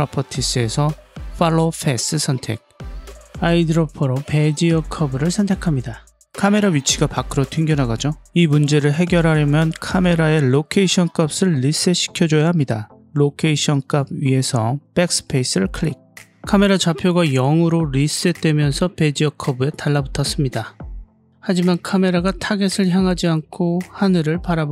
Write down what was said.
프로퍼티스에서 Follow Path 선택, 아이드로퍼로 베지어 커브를 선택합니다. 카메라 위치가 밖으로 튕겨나가죠. 이 문제를 해결하려면 카메라의 로케이션 값을 리셋시켜줘야 합니다. 로케이션 값 위에서 백스페이스를 클릭. 카메라 좌표가 0으로 리셋되면서 베지어 커브에 달라붙었습니다. 하지만 카메라가 타겟을 향하지 않고 하늘을 바라보고